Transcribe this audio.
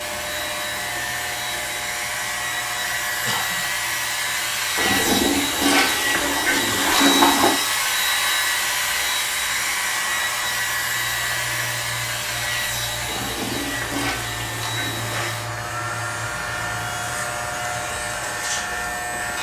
(no speech)